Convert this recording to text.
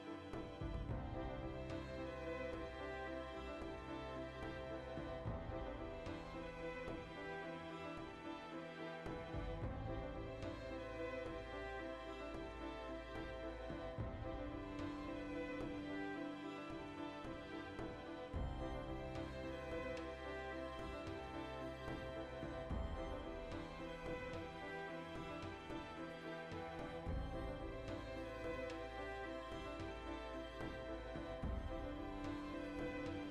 (no speech)